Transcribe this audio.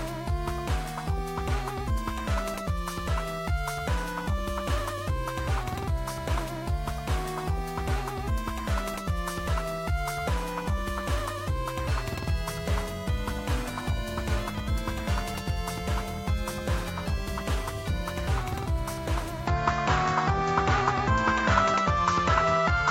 (no speech)